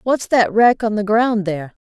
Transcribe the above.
What's that wreck on the ground there?